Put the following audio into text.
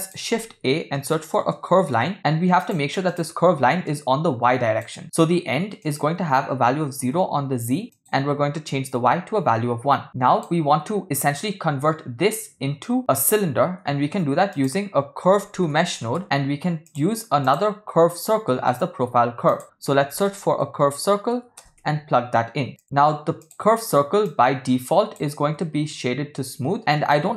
Shift A and search for a curved line, and we have to make sure that this curved line is on the Y direction. So the end is going to have a value of 0 on the Z, and we're going to change the Y to a value of 1. Now we want to essentially convert this into a cylinder, and we can do that using a curve to mesh node, and we can use another curved circle as the profile curve. So let's search for a curved circle and plug that in. Now the curved circle by default is going to be shaded to smooth, and I don't